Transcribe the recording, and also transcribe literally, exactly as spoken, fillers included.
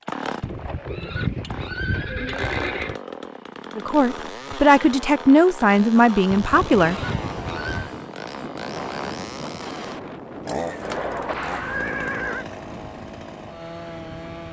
Of course, but I could detect no signs of my being unpopular.